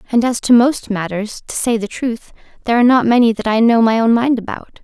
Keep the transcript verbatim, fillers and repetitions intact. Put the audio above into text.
And as to most matters, to say the truth, there are not many that I know my own mind about.